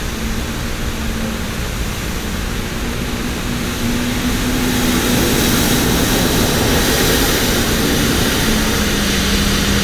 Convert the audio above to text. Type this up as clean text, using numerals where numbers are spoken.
(no speech)